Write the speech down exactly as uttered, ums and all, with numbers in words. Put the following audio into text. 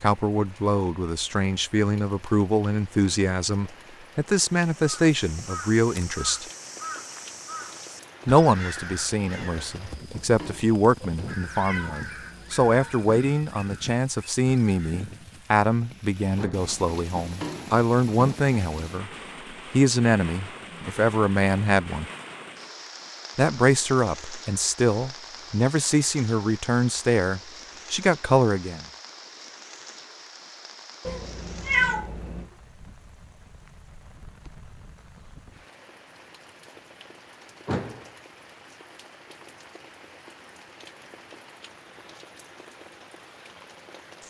Cowperwood glowed with a strange feeling of approval and enthusiasm at this manifestation of real interest. No one was to be seen at Mercy, except a few workmen in the farmyard. So after waiting on the chance of seeing Mimi, Adam began to go slowly home. I learned one thing, however. He is an enemy, if ever a man had one. That braced her up, and still, never ceasing her return stare, she got color again.